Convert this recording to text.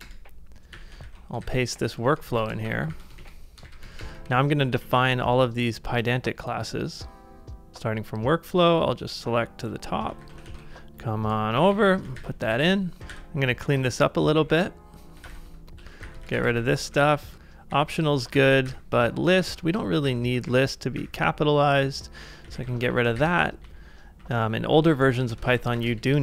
I'll paste this workflow in here. Now I'm going to define all of these Pydantic classes. Starting from workflow, I'll just select to the top. Come on over, put that in. I'm going to clean this up a little bit. Get rid of this stuff. Optional's good, but list, we don't really need list to be capitalized, so I can get rid of that. In older versions of Python, you do